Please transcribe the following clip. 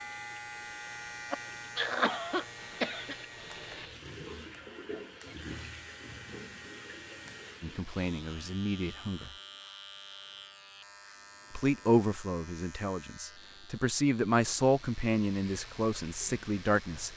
and complaining of his immediate hunger. Complete overflow of his intelligence, to perceive that my sole companion in this close and sickly darkness